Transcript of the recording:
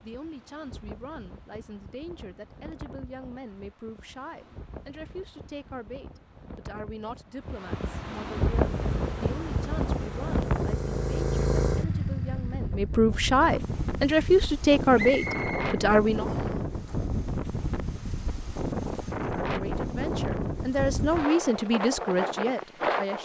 The only chance we run lies in the danger that eligible young men may prove shy and refuse to take our bait. But are we not diplomats, Mother dear? The only chance we run lies in the danger that eligible young men may prove shy and refuse to take our bait. But are we not a great adventure, and there is no reason to be discouraged yet, I assure